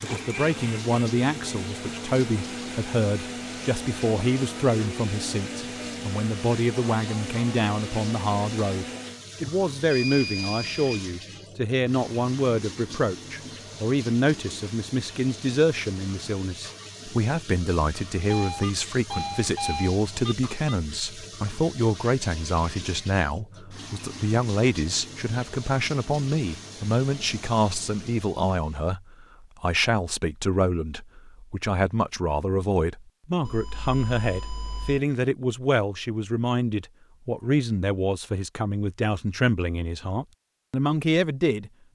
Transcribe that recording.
It was the breaking of one of the axles which Toby had heard just before he was thrown from his seat, and when the body of the wagon came down upon the hard road. It was very moving, I assure you, to hear not one word of reproach, or even notice of Miss Miskin's desertion in this illness. We have been delighted to hear of these frequent visits of yours to the Buchanans. I thought your great anxiety just now was that the young ladies should have compassion upon me. The moment she casts an evil eye on her, I shall speak to Roland, which I had much rather avoid. Margaret hung her head, feeling that it was well she was reminded what reason there was for his coming with doubt and trembling in his heart. The monkey ever did